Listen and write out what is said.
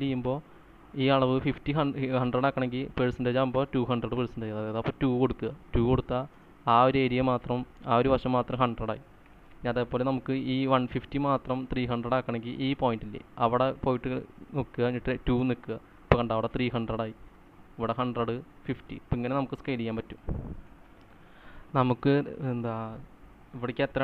ചെയ്യുമ്പോൾ ഈ അളവ് 50-100 ആക്കണമെങ്കിൽ പെർസെൻറ്റേജ് ആകുമ്പോൾ 200%, അതായത് അപ്പോൾ 2 കൊടുക്കുക. 2 കൊടുത്താൽ ആ ഒരു ഏരിയ മാത്രം, ആ ഒരു വശം മാത്രം 100 ആയി. അതേപോലെ നമുക്ക് ഈ 150 മാത്രം 300 ആക്കണമെങ്കിൽ ഈ പോയിന്റില്ലേ അവിടെ പോയിട്ട് നിൽക്കുക, എന്നിട്ട് 2 നിൽക്കുക. ഇപ്പോൾ കണ്ട അവിടെ 300 ആയി, ഇവിടെ 150. ഇപ്പം ഇങ്ങനെ നമുക്ക് സ്കെയിൽ ചെയ്യാൻ പറ്റും. നമുക്ക് ഇവിടേക്ക് എത്ര